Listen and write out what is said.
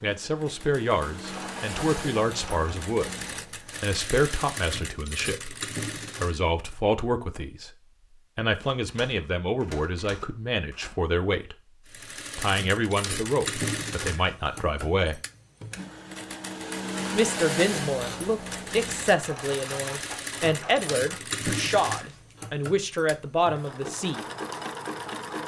We had several spare yards and 2 or 3 large spars of wood, and a spare topmast or 2 in the ship. I resolved to fall to work with these, and I flung as many of them overboard as I could manage for their weight, tying every one with a rope that they might not drive away. Mr. Dinsmore looked excessively annoyed, and Edward pshawed and wished her at the bottom of the sea.